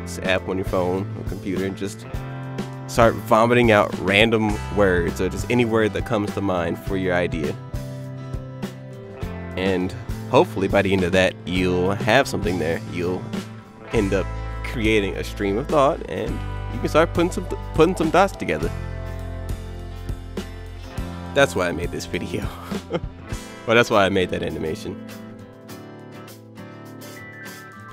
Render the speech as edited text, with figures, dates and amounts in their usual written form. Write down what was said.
this app on your phone or computer and just start vomiting out random words or just any word that comes to mind for your idea. And hopefully by the end of that, you'll have something there. You'll end up creating a stream of thought, and you can start putting some dots together. That's why I made this video. Well, that's why I made that animation.